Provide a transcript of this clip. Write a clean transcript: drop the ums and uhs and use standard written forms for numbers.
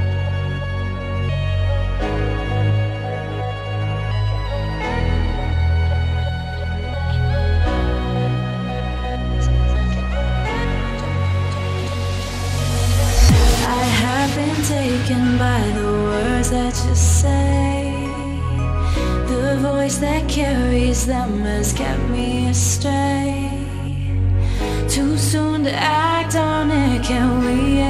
Taken by the words that you say, the voice that carries them has kept me astray. Too soon to act on it, can we